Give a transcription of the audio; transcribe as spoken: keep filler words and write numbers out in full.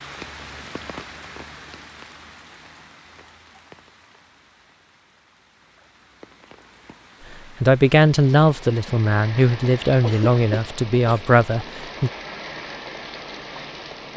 And I began to love the little man who had lived only long enough to be our brother,